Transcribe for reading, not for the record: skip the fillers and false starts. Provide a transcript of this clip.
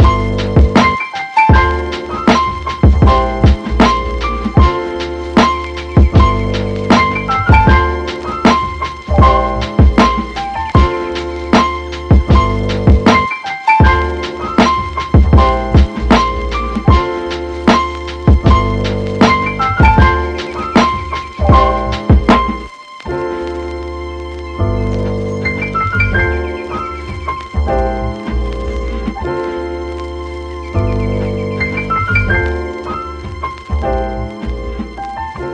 (no speech)